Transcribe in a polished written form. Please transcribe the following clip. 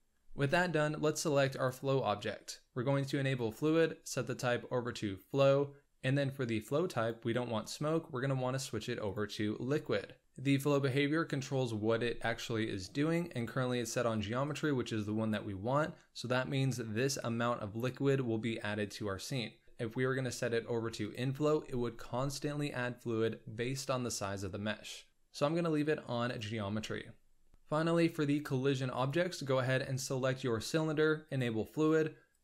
With that done, let's select our flow object. We're going to enable fluid, set the type over to flow, and then for the flow type, we don't want smoke, we're going to want to switch it over to liquid. The flow behavior controls what it actually is doing, and currently it's set on geometry, which is the one that we want. So that means this amount of liquid will be added to our scene. If we were going to set it over to inflow, it would constantly add fluid based on the size of the mesh. So I'm going to leave it on geometry. Finally, for the collision objects, go ahead and select your cylinder, enable fluid,